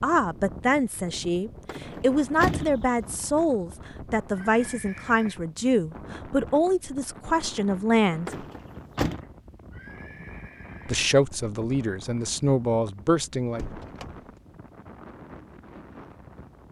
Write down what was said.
But then, says she, it was not to their bad souls that the vices and crimes were due, but only to this question of land. The shouts of the leaders and the snowballs bursting like